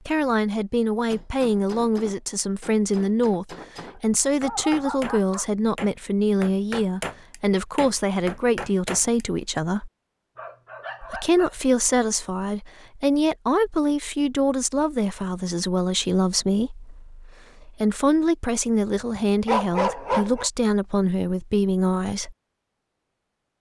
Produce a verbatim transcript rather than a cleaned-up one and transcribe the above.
Caroline had been away paying a long visit to some friends in the north, and so the two little girls had not met for nearly a year, and of course they had a great deal to say to each other. I cannot feel satisfied, and yet I believe few daughters love their fathers as well as she loves me. And fondly pressing the little hand he held, he looks down upon her with beaming eyes.